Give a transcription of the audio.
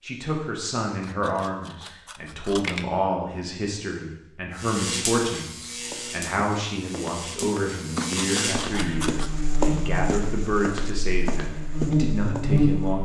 She took her son in her arms and told him all his history and her misfortunes, and how she had watched over him year after year and gathered the birds to save him. It did not take him long